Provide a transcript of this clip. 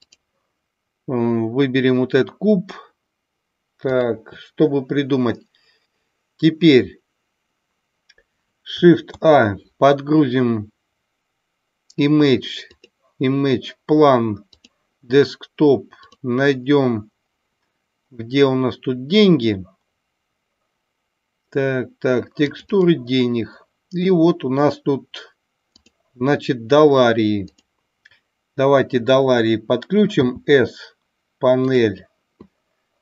Выберем вот этот куб. Так, чтобы придумать. Теперь Shift-A, подгрузим Image план, Desktop, найдем, где у нас тут деньги. Так, текстуры денег. И вот у нас тут, значит, долларии. Давайте долларии подключим. S, панель.